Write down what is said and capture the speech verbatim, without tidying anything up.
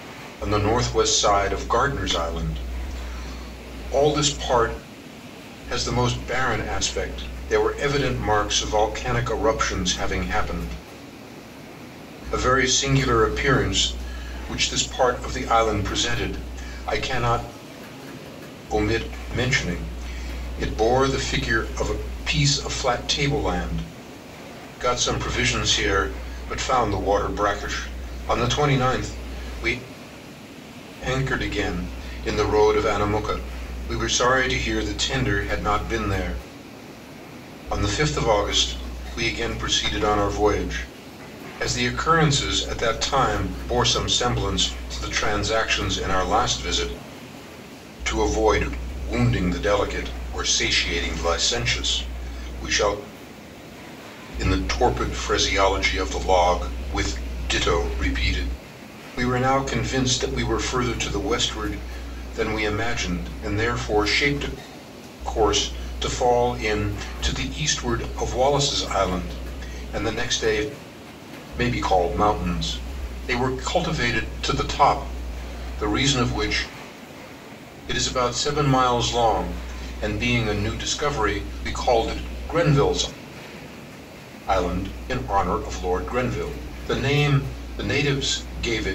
on the northwest side of Gardiner's Island. All this part has the most barren aspect. There were evident marks of volcanic eruptions having happened. A very singular appearance which this part of the island presented, I cannot omit mentioning. It bore the figure of a piece of flat tableland. Got some provisions here, but found the water brackish. On the twenty-ninth, we anchored again in the road of Anamuka. We were sorry to hear the tender had not been there. On the fifth of August, we again proceeded on our voyage. As the occurrences at that time bore some semblance to the transactions in our last visit, to avoid wounding the delicate or satiating the licentious, we shall, in the torpid phraseology of the log, with ditto repeated. We were now convinced that we were further to the westward than we imagined, and therefore shaped a course to fall in to the eastward of Wallace's Island, and the next day may be called mountains. They were cultivated to the top, the reason of which it is about seven miles long, and being a new discovery, we called it Grenville's Island in honor of Lord Grenville. The name the natives gave it